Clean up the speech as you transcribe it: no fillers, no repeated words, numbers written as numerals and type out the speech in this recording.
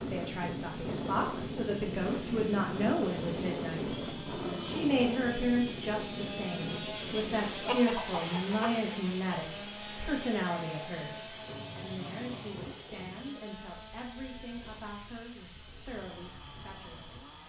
They had tried stopping the clock so that the ghost would not know when it was midnight, and she made her appearance just the same, with that fearful, miasmatic personality of hers. And there she would stand until everything about her was thoroughly saturated.